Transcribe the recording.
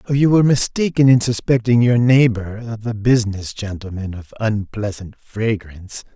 You were mistaken in suspecting your neighbor of a business gentleman of unpleasant fragrance.